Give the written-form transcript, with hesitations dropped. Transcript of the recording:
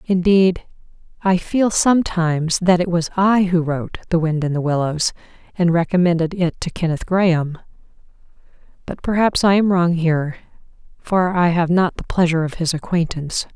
Indeed, I feel sometimes that it was I who wrote The Wind in the Willows and recommended it to Kenneth Grahame. But perhaps I am wrong here, for I have not the pleasure of his acquaintance.